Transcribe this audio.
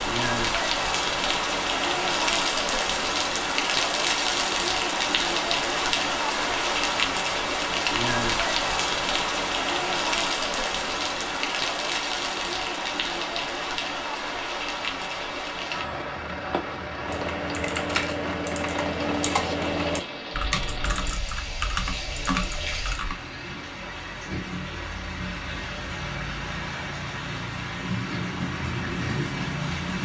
(no speech)